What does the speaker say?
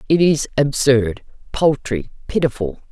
It is absurd, paltry, pitiful.